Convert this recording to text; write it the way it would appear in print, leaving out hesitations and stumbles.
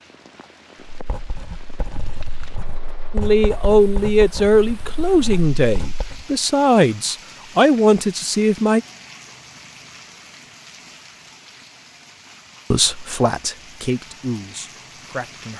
Only it's early closing day. Besides, I wanted to see if my was flat, caked ooze, cracked and